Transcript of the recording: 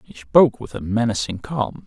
He spoke with a menacing calm.